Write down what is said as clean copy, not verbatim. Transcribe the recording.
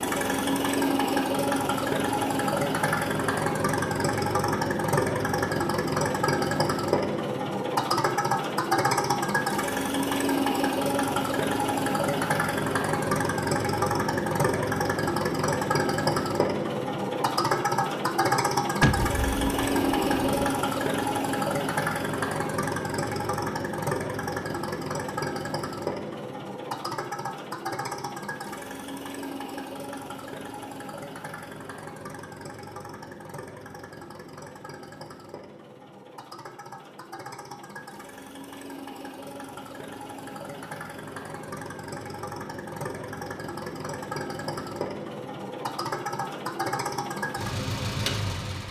(no speech)